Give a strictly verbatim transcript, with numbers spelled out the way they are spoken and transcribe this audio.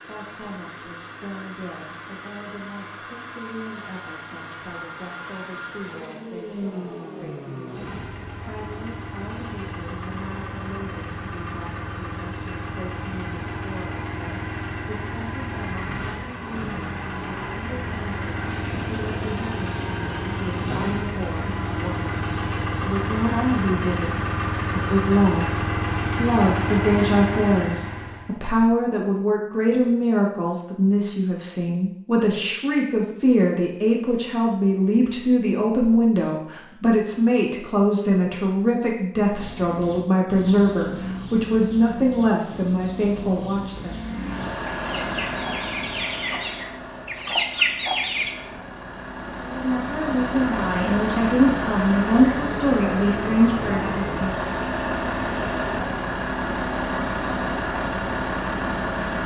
Performance was still there, but now the most Herculean efforts are to fight a death-cold screwball saved from great music. Finally, I want to meet with a maniacal loathing for these authors' pretension to place images core in text, decided by how completely limited a single message could represent the entire core of what it is. It was not envy did it. It was love. Love for Dejah Thoris. A power that would work greater miracles than this you have seen. With a shriek of fear, the ape which held me leaped through the open window, but its mate closed in a terrific death struggle with my preserver, which was nothing less than my faithful watchthing. I remember a week went by in which I didn't tell him the wonderful story of a strange bird I had seen.